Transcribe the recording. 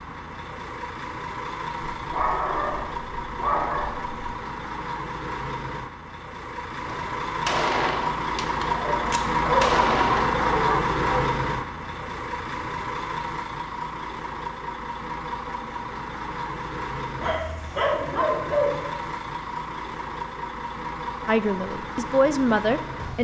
Tiger Lily. This boy's mother